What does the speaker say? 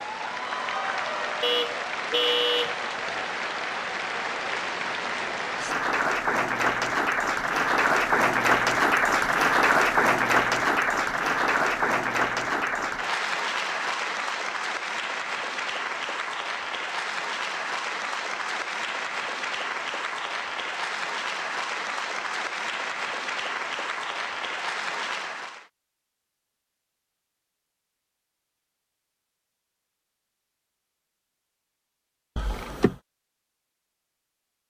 (no speech)